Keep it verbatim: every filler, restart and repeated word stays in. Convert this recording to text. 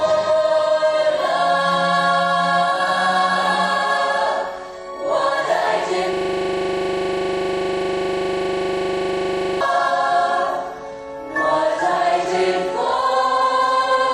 (no speech)